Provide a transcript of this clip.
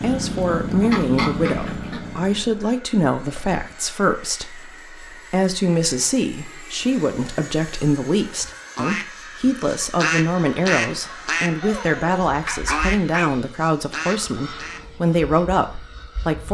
As for marrying the widow, I should like to know the facts first. As to Mrs. C, she wouldn't object in the least. Heedless of the Norman arrows, and with their battle axes cutting down the crowds of horsemen when they rode up, like